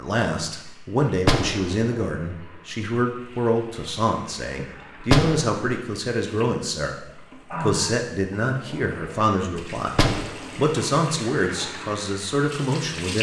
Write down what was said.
At last, one day when she was in the garden, she heard poor old Toussaint say, "Do you notice how pretty Cosette is growing, sir?" Cosette did not hear her father's reply, but Toussaint's words caused a sort of commotion within